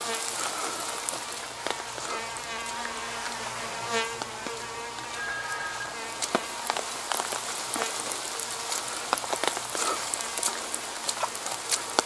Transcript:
(no speech)